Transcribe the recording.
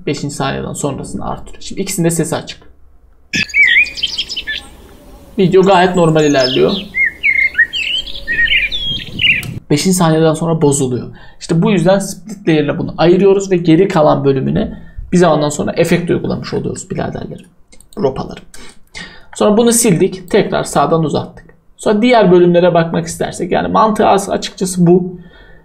5. saniyeden sonrasını artırıyor. Şimdi ikisinin de sesi açık. Video gayet normal ilerliyor. 5. saniyeden sonra bozuluyor. İşte bu yüzden split layer ile bunu ayırıyoruz ve geri kalan bölümüne bir zamandan sonra efekt uygulamış oluyoruz biraderlerim. Ropalarım. Sonra bunu sildik. Tekrar sağdan uzattık. Sonra diğer bölümlere bakmak istersek, yani mantığı açıkçası bu.